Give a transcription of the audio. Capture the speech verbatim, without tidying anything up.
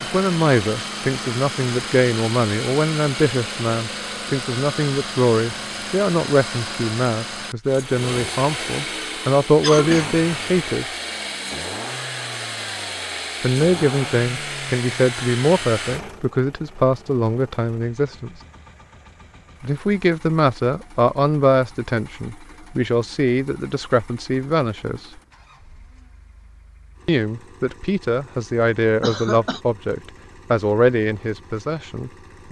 When a miser thinks of nothing but gain or money, or when an ambitious man thinks of nothing but glory, they are not reckoned to be mad, because they are generally harmful, and are thought worthy of being hated. And no given thing can be said to be more perfect, because it has passed a longer time in existence. But if we give the matter our unbiased attention, we shall see that the discrepancy vanishes. Assume that Peter has the idea of the loved object as already in his possession,